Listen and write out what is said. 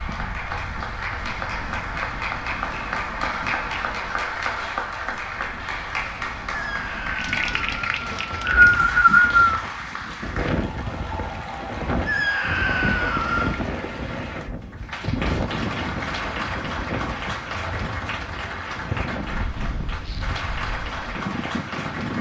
(no speech)